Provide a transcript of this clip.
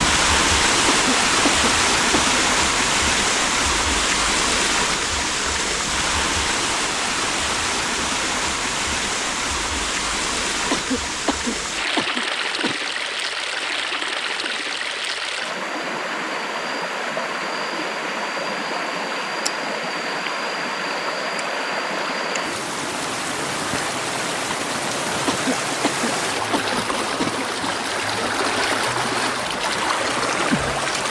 (no speech)